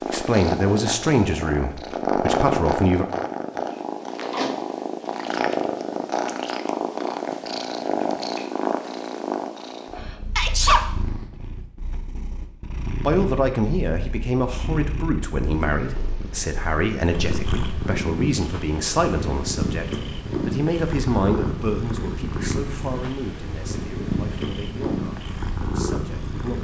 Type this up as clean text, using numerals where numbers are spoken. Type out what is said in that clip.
explained that there was a stranger's room, which Pateroff knew. By all that I can hear, he became a horrid brute when he married, said Harry energetically, special reason for being silent on the subject, that he made up his mind that Burtons were people so far removed in their sphere of life from Lady Ongar, the subject would not